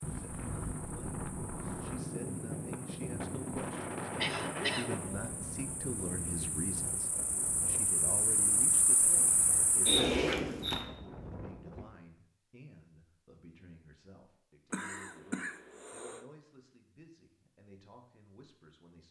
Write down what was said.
She said nothing, she asked no questions. She did not seek to learn his reasons. She had already reached the point where she was being divine and betraying herself. They were noiselessly busy, and they talked in whispers when they